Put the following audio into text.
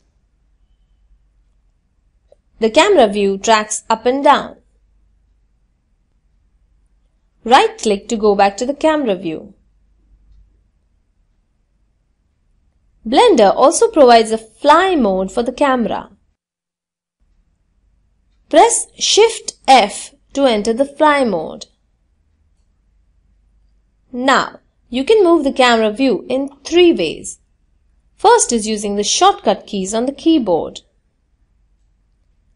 The camera view tracks up and down. Right-click to go back to the camera view. Blender also provides a fly mode for the camera. Press Shift F to enter the fly mode. Now, you can move the camera view in 3 ways. First is using the shortcut keys on the keyboard.